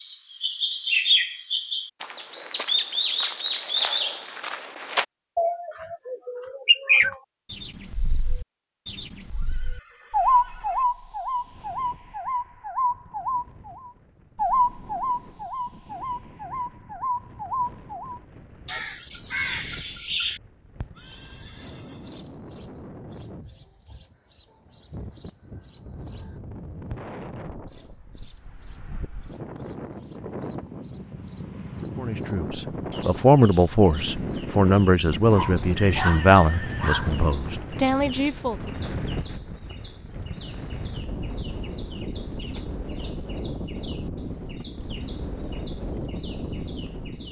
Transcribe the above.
Cornish troops, a formidable force, for numbers as well as reputation and valor, was composed. Stanley G. Fulton.